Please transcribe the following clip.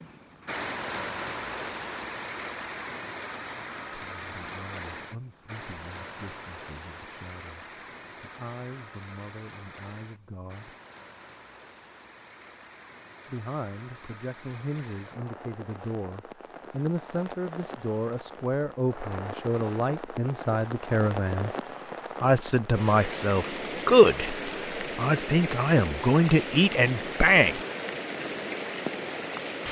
The eyes, unsleeping in the fiercenesses of the shadow, the eyes, the mother and eyes of God. Behind, projecting hinges indicated a door, and in the center of this door a square opening showed a light inside the caravan. I said to myself, "Good! I think I am going to eat and bang!"